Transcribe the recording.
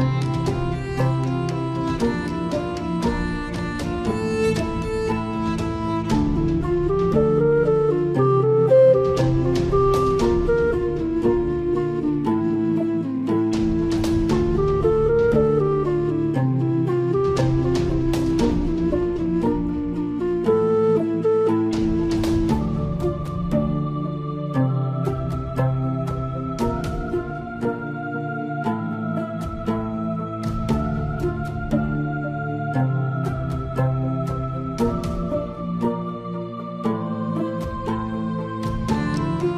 (no speech)